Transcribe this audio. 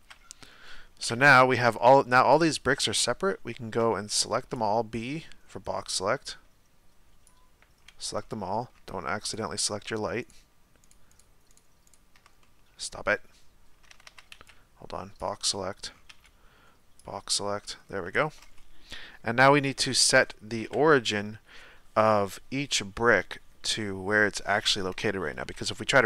So now we have all these bricks are separate. We can go and select them all, B for box select. Select them all. Don't accidentally select your light. Stop it. Hold on, box select. Box select. There we go. And now we need to set the origin of each brick to where it's actually located right now, because if we try to